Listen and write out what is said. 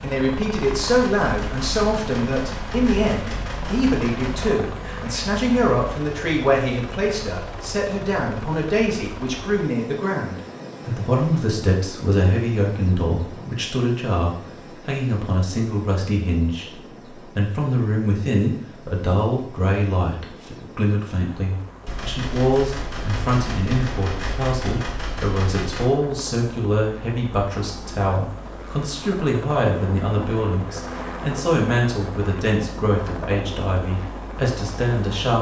And they repeated it so loud and so often that, in the end, he believed it too, and snatching her up from the tree where he had placed her, set her down upon a daisy which grew near the ground. At the bottom of the steps was a heavy oaken door, which stood ajar, hanging upon a single rusty hinge, and from the room within a dull grey light glimmered faintly. Ancient walls, and fronting an inner court of the castle, arose a tall, circular, heavy buttressed tower, considerably higher than the other buildings, and so mantled with a dense growth of aged ivy as to stand a sharp